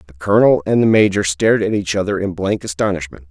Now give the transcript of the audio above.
The colonel and the major stared at each other in blank astonishment.